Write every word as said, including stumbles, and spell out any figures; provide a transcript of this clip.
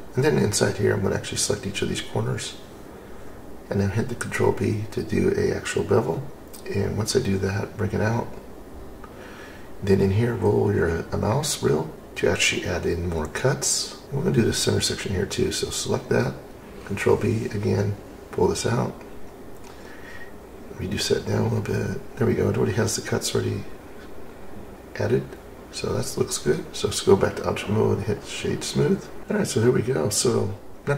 And then inside here, I'm going to actually select each of these corners and then hit the Control B to do a actual bevel. And once I do that, bring it out. Then in here, roll your a mouse wheel to actually add in more cuts. And we're going to do the center section here too. So select that, Control B again, pull this out. Reduce that down a little bit. There we go. It already has the cuts already added. So that looks good. So let's go back to object mode and hit shade smooth. Alright, so there we go. So